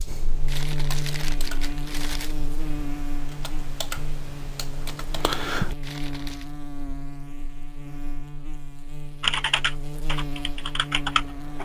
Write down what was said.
(no speech)